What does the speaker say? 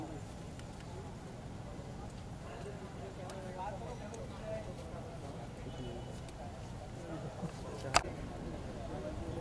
(no speech)